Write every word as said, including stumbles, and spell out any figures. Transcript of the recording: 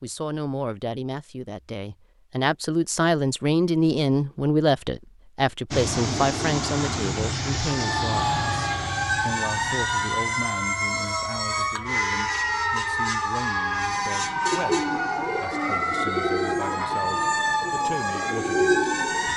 We saw no more of Daddy Matthew that day, and absolute silence reigned in the inn when we left it, after placing five francs on the table in payment for our house. Meanwhile, I thought of the old man who, in his hours of delirium, had seemed reigning on his bed. Well, asked Holmes as soon as they were by themselves, but tell me what it is.